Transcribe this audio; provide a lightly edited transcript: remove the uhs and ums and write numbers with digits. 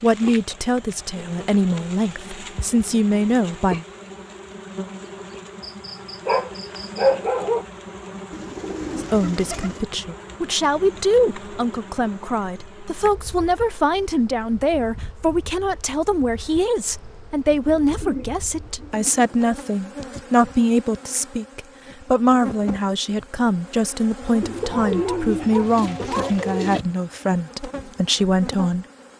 What need to tell this tale at any more length, since you may know by his own discomfiture. What shall we do? Uncle Clem cried. The folks will never find him down there, for we cannot tell them where he is, and they will never guess it. I said nothing, not being able to speak, but marveling how she had come just in the point of time to prove me wrong, thinking I had no friend. And she went on.